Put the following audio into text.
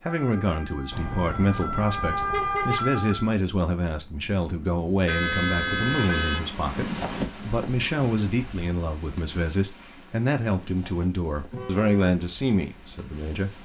Having regard to his departmental prospects, Miss Vezius might as well have asked Michel to go away and come back with a moon in his pocket. But Michel was deeply in love with Miss Vezius, and that helped him to endure. "I was very glad to see me," said the Major.